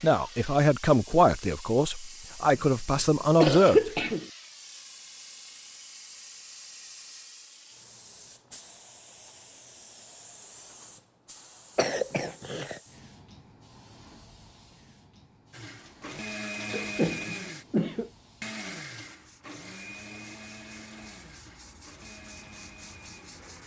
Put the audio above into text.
Now, if I had come quietly, of course, I could have passed them unobserved.